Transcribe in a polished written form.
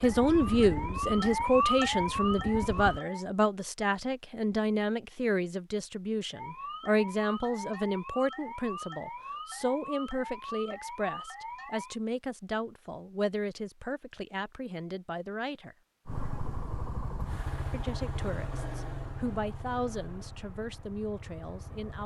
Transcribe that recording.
His own views and his quotations from the views of others about the static and dynamic theories of distribution are examples of an important principle so imperfectly expressed as to make us doubtful whether it is perfectly apprehended by the writer. Energetic tourists, who by thousands traverse the mule trails in